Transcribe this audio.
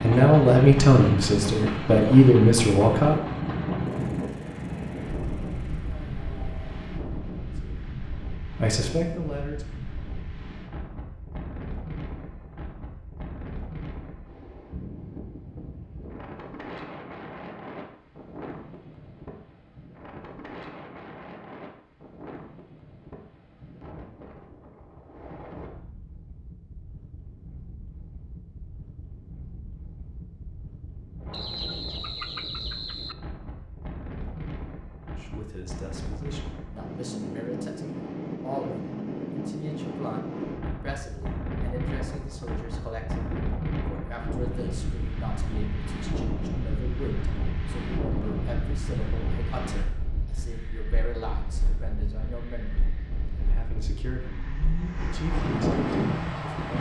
And now let me tell you, sister, that either Mr. Walcott I suspect the letters. With his disposition. Now listen very attentively, all of you. Continue to plan aggressively and addressing the soldiers collectively, for after this we will not be able to exchange another word, so remember every syllable I utter, as if your very lives depended on your memory. And having secured him, the chief